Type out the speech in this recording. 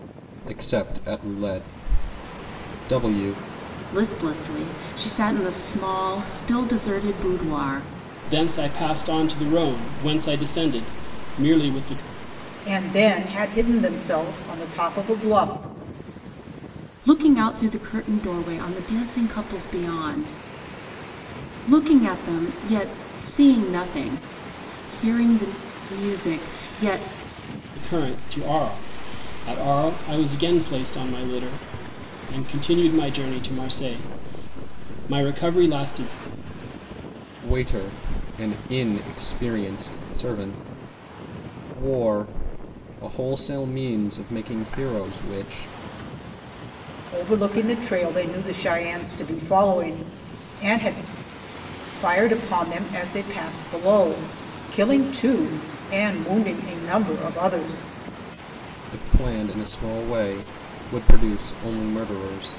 Except at roulette. W. Listlessly, she sat in the small, still deserted boudoir. Thence I passed on to the Rhone, whence I descended, merely with the... And then had hidden themselves on the top of a bluff. Looking out through the curtained doorway on the dancing couples beyond. Looking at them, yet seeing nothing. Hearing the music, yet... The current to Arles. At Arles, I was again placed on my litter, and continued my journey to Marseille. My recovery lasted... Waiter, an inexperienced servant. War, a wholesale means of making heroes which... Overlooking the trail they knew the Cheyennes to be following, and had fired upon them as they passed below, killing 2 and wounding a number of others. If planned in a small way, would produce only murderers.